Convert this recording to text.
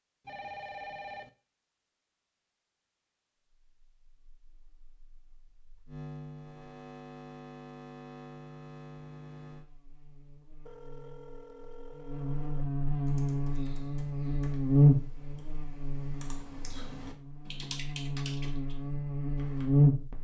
(no speech)